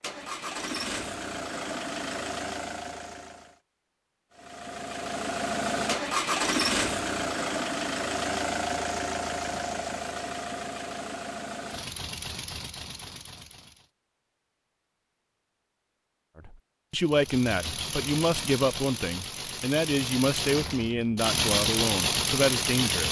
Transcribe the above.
You liking that, but you must give up one thing, and that is you must stay with me and not go out alone, so that is dangerous.